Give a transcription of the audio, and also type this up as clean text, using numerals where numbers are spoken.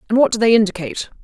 And what do they indicate?